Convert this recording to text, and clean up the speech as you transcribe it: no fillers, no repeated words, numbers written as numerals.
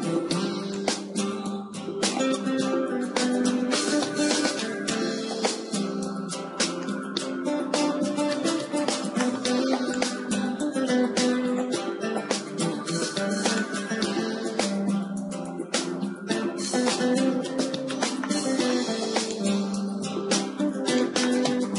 (no speech)